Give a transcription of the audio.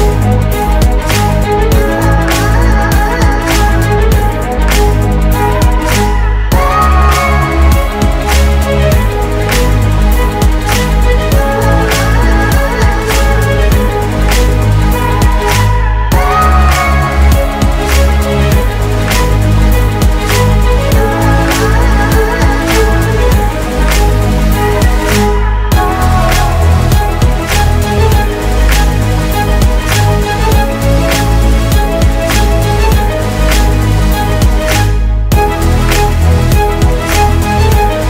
(no speech)